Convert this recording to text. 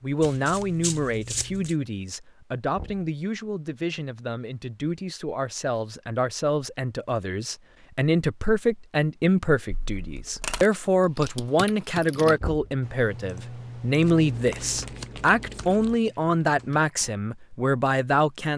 We will now enumerate a few duties, adopting the usual division of them into duties to ourselves and to others, and into perfect and imperfect duties. Therefore, but one categorical imperative, namely this: act only on that maxim whereby thou canst